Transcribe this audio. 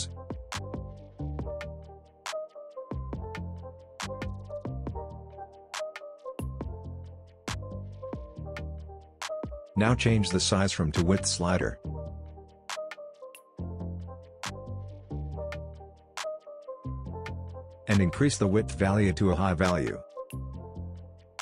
Now change the size from to width slider. And increase the width value to a high value.